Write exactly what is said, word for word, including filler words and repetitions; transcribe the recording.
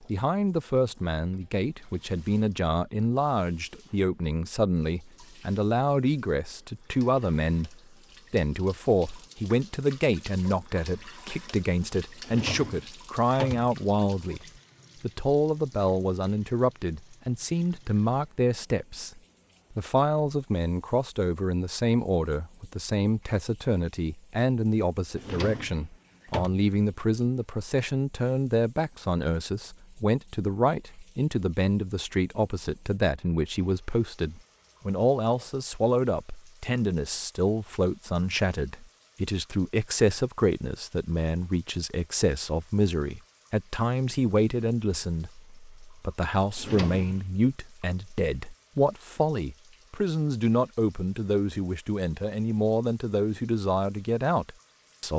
Behind the first man the gate, which had been ajar, enlarged the opening suddenly, and allowed egress to two other men, then to a fourth. He went to the gate and knocked at it, kicked against it, and shook it, crying out wildly. The toll of the bell was uninterrupted, and seemed to mark their steps. The files of men crossed over in the same order, with the same taciturnity, and in the opposite direction. On leaving the prison, the procession turned their backs on Ursus, went to the right into the bend of the street opposite to that in which he was posted. When all else is swallowed up, tenderness still floats unshattered. It is through excess of greatness that man reaches excess of misery. At times he waited and listened, but the house remained mute and dead. What folly! Prisons do not open to those who wish to enter any more than to those who desire to get out. So